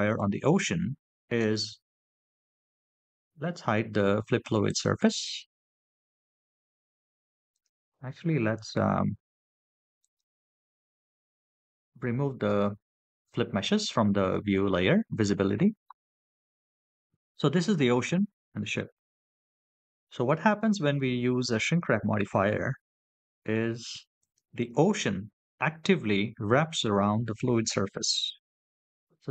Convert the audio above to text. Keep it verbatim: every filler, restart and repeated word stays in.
on the ocean is, let's hide the flip fluid surface. Actually, let's um, remove the flip meshes from the view layer, visibility. So this is the ocean and the ship. So what happens when we use a shrink wrap modifier is the ocean actively wraps around the fluid surface.